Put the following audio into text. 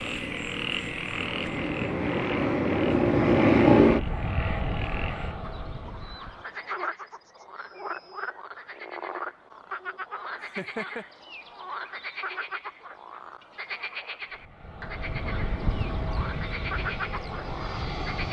(no speech)